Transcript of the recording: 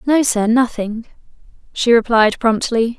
"No, sir, nothing," she replied promptly.